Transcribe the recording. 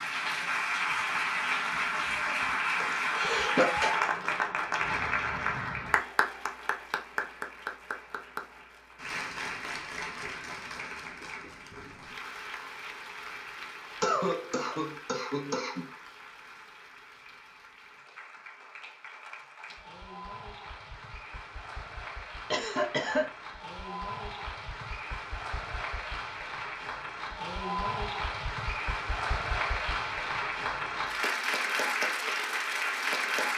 (no speech)